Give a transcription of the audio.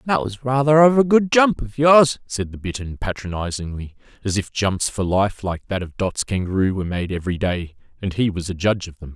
"That was rather of a good jump of yours," said the bittern patronisingly, as if jumps for life like that of Dot's kangaroo were made every day, and he was a judge of them.